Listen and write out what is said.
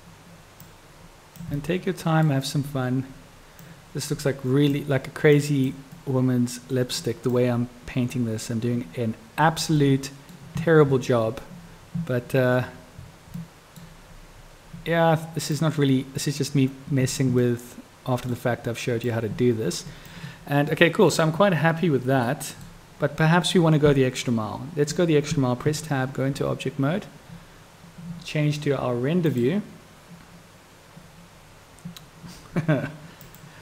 And take your time, have some fun. This looks like really like a crazy woman's lipstick, the way I'm painting this. I'm doing an absolute terrible job, but yeah, this is just me messing with after the fact. I've showed you how to do this. And okay, cool, so I'm quite happy with that, but perhaps we want to go the extra mile. Let's go the extra mile. Press tab, go into object mode, change to our render view.